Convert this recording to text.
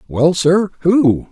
Well, sir, who?